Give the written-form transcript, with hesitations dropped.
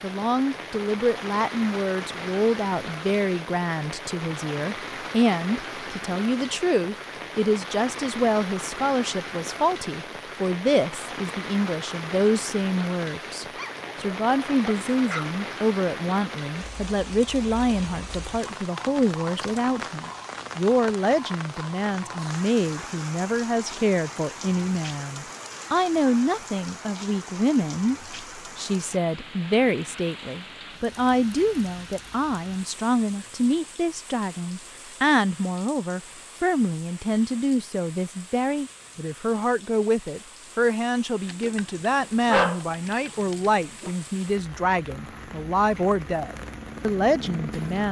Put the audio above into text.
The long, deliberate Latin words rolled out very grand to his ear, and, to tell you the truth, it is just as well his scholarship was faulty, for this is the English of those same words. Sir Godfrey Disseisin, over at Wantley, had let Richard Lionheart depart for the Holy Wars without him. Your legend demands a maid who never has cared for any man. I know nothing of weak women, she said, very stately, but I do know that I am strong enough to meet this dragon, and, moreover, firmly intend to do so this very... But if her heart go with it, her hand shall be given to that man who by night or light brings me this dragon, alive or dead. The legend demands